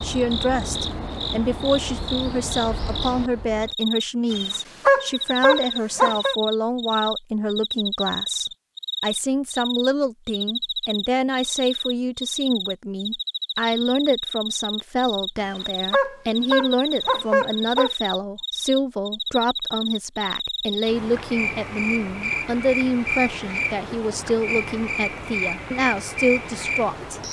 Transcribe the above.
She undressed, and before she threw herself upon her bed in her chemise, she frowned at herself for a long while in her looking-glass. "I sing some little thing, and then I say for you to sing with me. I learned it from some fellow down there, and he learned it from another fellow." Silver dropped on his back and lay looking at the moon, under the impression that he was still looking at Thea, now still distraught.